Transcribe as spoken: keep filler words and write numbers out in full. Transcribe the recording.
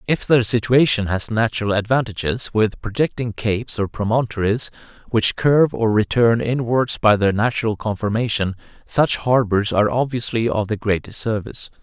If their situation has natural advantages with projecting capes or promontories, which curve or return inwards by their natural conformation, such harbors are obviously of the greatest service.